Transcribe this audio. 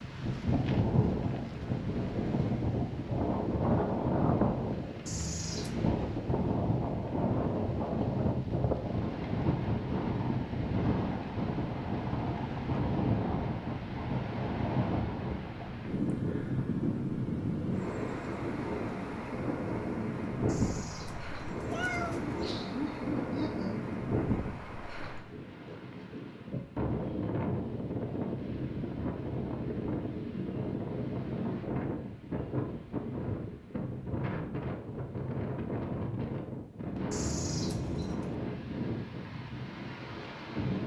(no speech)